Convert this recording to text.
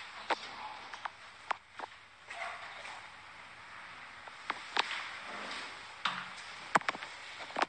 (no speech)